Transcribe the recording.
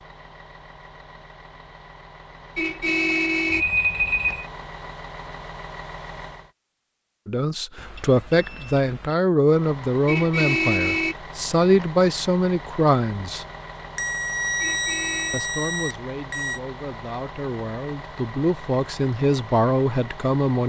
to affect the entire ruin of the Roman Empire, sullied by so many crimes. A storm was raging over the outer world. To Blue Fox in his burrow had come a